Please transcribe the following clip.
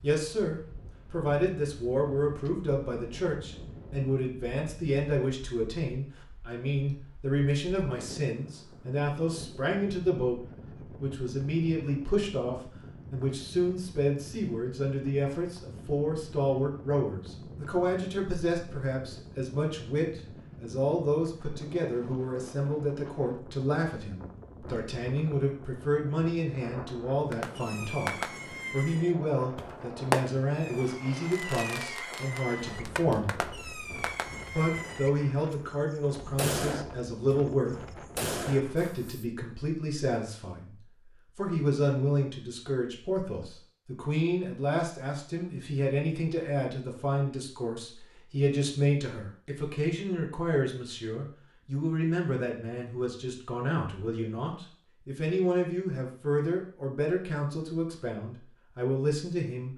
Yes, sir, provided this war were approved of by the Church, and would advance the end I wish to attain, I mean, the remission of my sins. And Athos sprang into the boat, which was immediately pushed off, and which soon sped seawards under the efforts of 4 stalwart rowers. The coadjutor possessed perhaps as much wit as all those put together who were assembled at the court to laugh at him. D'Artagnan would have preferred money in hand to all that fine talk, for he knew well that to Mazarin it was easy to promise and hard to perform. But though he held the cardinal's promises as of little worth, he affected to be completely satisfied, for he was unwilling to discourage Porthos. The queen at last asked him if he had anything to add to the fine discourse he had just made to her. "If occasion requires, monsieur, you will remember that man who has just gone out, will you not? If any one of you have further or better counsel to expound, I will listen to him